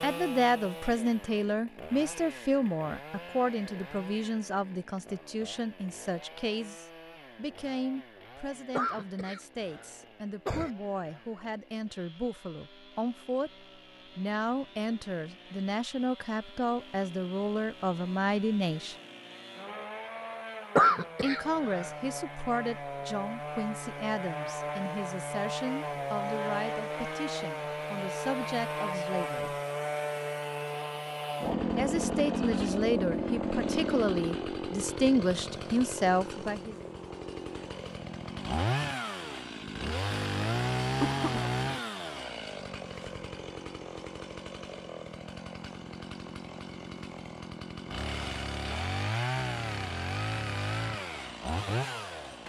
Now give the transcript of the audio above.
At the death of President Taylor, Mr. Fillmore, according to the provisions of the Constitution in such case, became President of the United States, and the poor boy who had entered Buffalo on foot now entered the national capital as the ruler of a mighty nation. In Congress, he supported John Quincy Adams in his assertion of the right of petition on the subject of slavery. As a state legislator, he particularly distinguished himself by his